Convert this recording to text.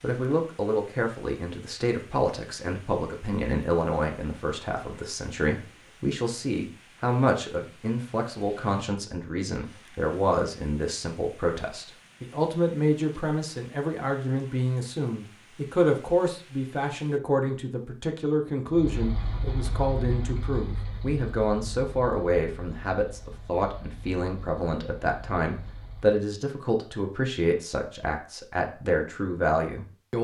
But if we look a little carefully into the state of politics and public opinion in Illinois in the first half of this century, we shall see how much of inflexible conscience and reason there was in this simple protest. The ultimate major premise in every argument being assumed. It could, of course, be fashioned according to the particular conclusion it was called in to prove. We have gone so far away from the habits of thought and feeling prevalent at that time that it is difficult to appreciate such acts at their true value.